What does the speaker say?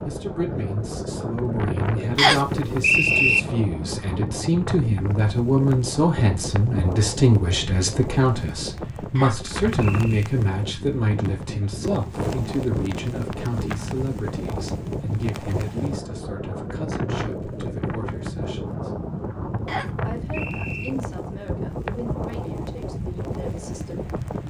Mr. Bridmain's slow brain had adopted his sister's views, and it seemed to him that a woman so handsome and distinguished as the Countess must certainly make a match that might lift himself into the region of county celebrities, and give him at least a sort of cousinship to the quarter sessions. I've heard that in South America, the women radio takes the United system.